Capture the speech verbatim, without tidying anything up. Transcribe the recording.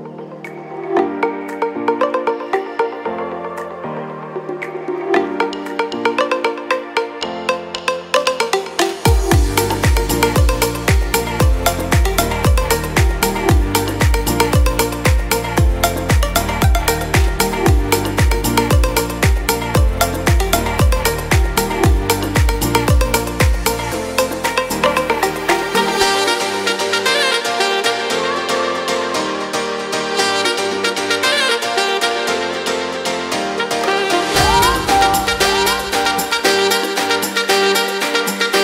(no speech)